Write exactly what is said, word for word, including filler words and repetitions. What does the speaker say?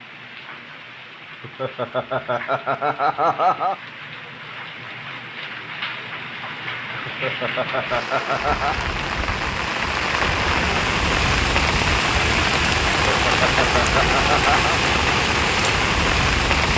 (no speech)